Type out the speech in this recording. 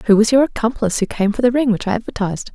Who was your accomplice who came for the ring which I advertised?